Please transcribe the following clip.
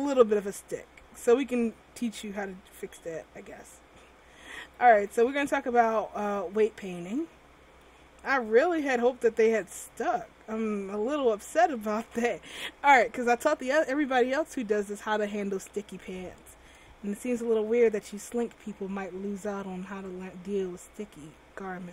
a little bit of a stick. So we can teach you how to fix that, I guess. Alright, so we're going to talk about weight painting. I really had hoped that they had stuck. I'm a little upset about that. Alright, because I taught everybody else who does this how to handle sticky pants. And it seems a little weird that you slink people might lose out on how to deal with sticky garments.